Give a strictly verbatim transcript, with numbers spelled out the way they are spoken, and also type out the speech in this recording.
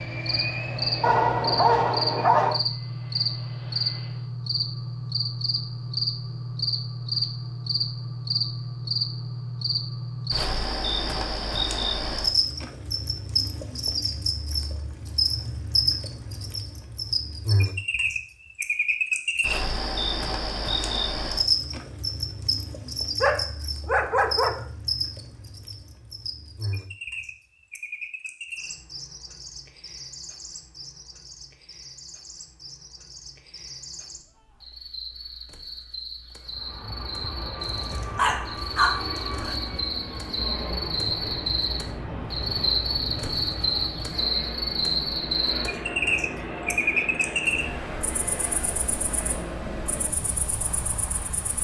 (no speech)